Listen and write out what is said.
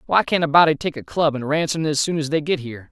Why can't a body take a club and ransom it as soon as they get here?